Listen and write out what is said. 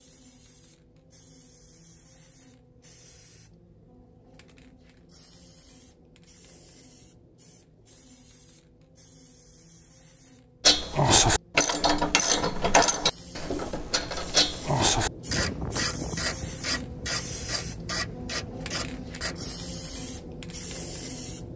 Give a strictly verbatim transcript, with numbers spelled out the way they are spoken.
Nossa. Nossa.